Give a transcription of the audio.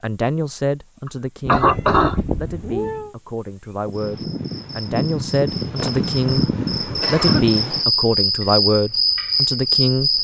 And Daniel said unto the king, Let it be according to thy word. And Daniel said unto the king, Let it be according to thy word. Unto the king,